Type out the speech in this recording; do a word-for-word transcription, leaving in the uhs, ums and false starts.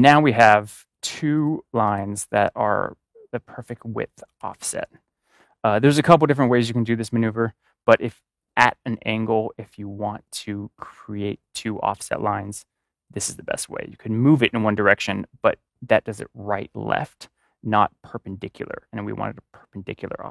Now we have two lines that are the perfect width offset. Uh, there's a couple different ways you can do this maneuver, but if at an angle, if you want to create two offset lines, this is the best way. You can move it in one direction, but that does it right, left, not perpendicular. And we wanted a perpendicular